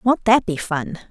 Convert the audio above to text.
Won't that be fun?